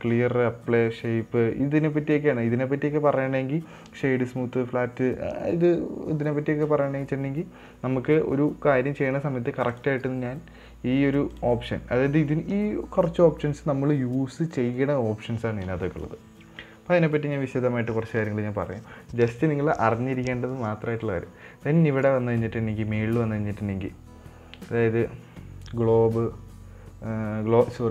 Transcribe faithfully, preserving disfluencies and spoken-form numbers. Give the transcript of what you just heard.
Clear apply shape ഇതിനെ പറ്റിയൊക്കെയാണ്. ഇതിനെ പറ്റിയൊക്കെ പറയണമെങ്കിൽ ഷെയ്ഡ് സ്മൂത്ത് ഫ്ലാറ്റ് ഇത് ഇതിനെ പറ്റിയൊക്കെ പറയണമെന്ന് വെച്ചിട്ടുണ്ടെങ്കിൽ നമുക്ക് ഒരു കാര്യം ചെയ്യുന്ന സമയത്ത് കറക്റ്റായിട്ട് ഞാൻ ഈ ഒരു ഓപ്ഷൻ, അതായത് ഇതിന് ഈ കുറച്ച് ഓപ്ഷൻസ് നമ്മൾ യൂസ് ചെയ്യുന്ന ഓപ്ഷൻസാണ് ഇതിനകത്തൊക്കെ ഉള്ളത്. അപ്പോൾ അതിനെപ്പറ്റി ഞാൻ വിശദമായിട്ട് കുറച്ച് കാര്യങ്ങൾ ഞാൻ പറയാം. ജസ്റ്റ് നിങ്ങൾ അറിഞ്ഞിരിക്കേണ്ടത് മാത്രമായിട്ടുള്ള കാര്യം. ദെൻ ഇവിടെ വന്നു കഴിഞ്ഞിട്ടുണ്ടെങ്കിൽ മേളിൽ വന്നു കഴിഞ്ഞിട്ടുണ്ടെങ്കിൽ അതായത് ഗ്ലോബ് ഗ്ലോ സോറി